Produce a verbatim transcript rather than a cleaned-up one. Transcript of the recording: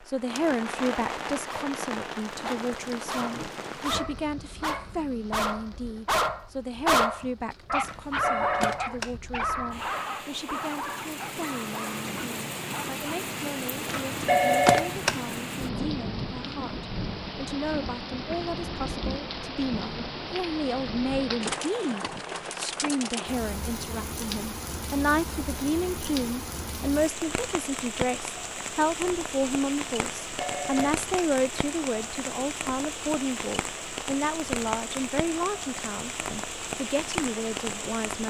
So the heron flew back disconsolately to the watery swamp, and she began to feel very lonely indeed. So the heron flew back disconsolately to the watery swamp, and she began to feel very lonely indeed. But the next morning she was to know all the towns from Zealand to her heart, and to know about them all that is possible to be known. Lonely old maid indeed! Screamed the heron, interrupting him. A knight with a gleaming plume, and most magnificently dressed, held him before him on the horse, and thus they rode through the wood to the old town of Gordonborg, and that was a large and very large town, forgetting the words of wise Mother